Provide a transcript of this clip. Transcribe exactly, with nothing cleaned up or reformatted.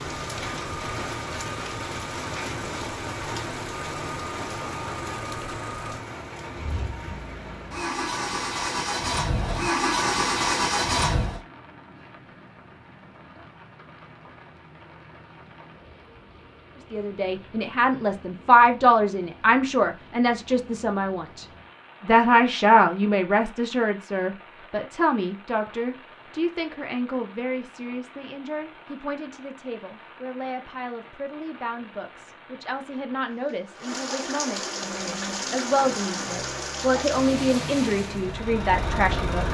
The other day, and it hadn't less than five dollars in it, I'm sure, and that's just the sum I want. That I shall, you may rest assured, sir. But tell me, doctor, do you think her ankle very seriously injured? He pointed to the table, where lay a pile of prettily bound books, which Elsie had not noticed until this moment, as well as a newspaper, for it could only be an injury to you to read that trashy book.